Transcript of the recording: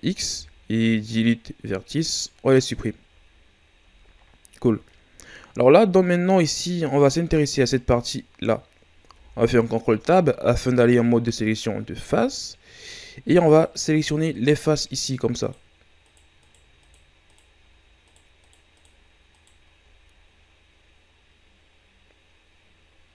X et delete vertice, on les supprime. Cool. Alors là, donc maintenant ici, on va s'intéresser à cette partie-là. On va faire un CTRL-Tab afin d'aller en mode de sélection de face. Et on va sélectionner les faces ici, comme ça.